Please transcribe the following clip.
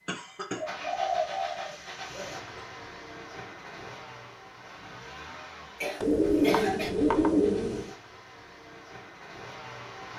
(no speech)